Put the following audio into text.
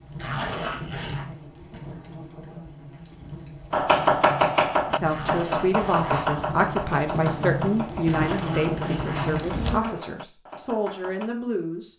South to a suite of offices occupied by certain United States Secret Service officers. Soldier in the Blues